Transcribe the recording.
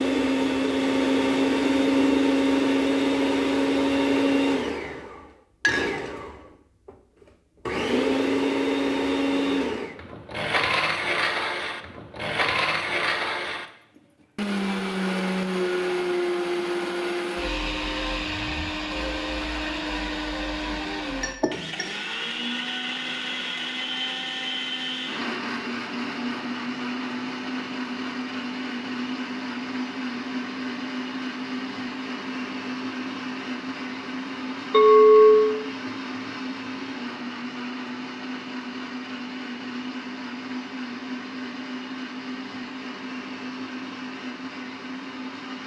(no speech)